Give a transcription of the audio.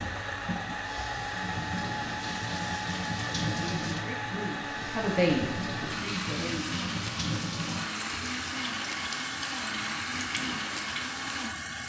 Have a baby.